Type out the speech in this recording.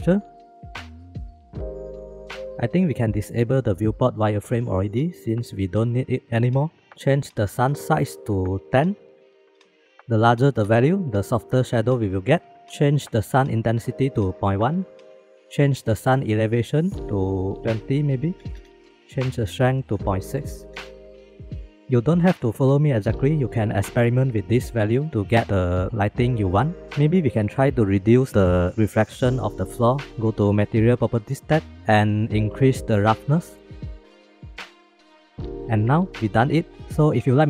structure. I think we can disable the viewport wireframe already since we don't need it anymore. Change the sun size to 10. The larger the value, the softer shadow we will get. Change the sun intensity to 0.1. Change the sun elevation to 20 maybe. Change the strength to 0.6. You don't have to follow me exactly, you can experiment with this value to get the lighting you want. Maybe we can try to reduce the reflection of the floor. Go to Material Properties tab and increase the roughness. And now we done it. So if you like